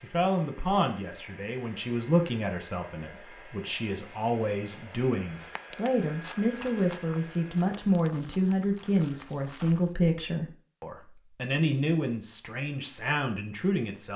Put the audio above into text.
She fell in the pond yesterday when she was looking at herself in it, which she is always doing. Later, Mr. Whistler received much more than 200 guineas for a single picture. And any new and strange sound intruding itself